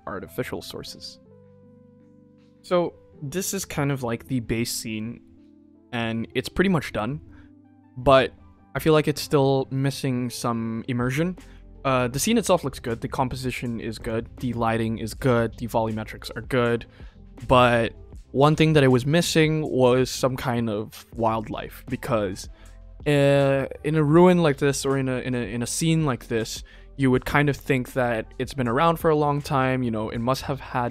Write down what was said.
artificial sources. So this is kind of like the base scene, and it's pretty much done, but I feel like it's still missing some immersion. The scene itself looks good, the composition is good, the lighting is good, the volumetrics are good, but one thing that it was missing was some kind of wildlife, because in a ruin like this, or in a scene like this, you would kind of think that it's been around for a long time, you know, it must have had